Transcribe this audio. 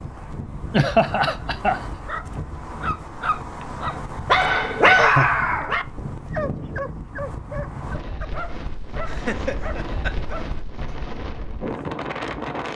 (no speech)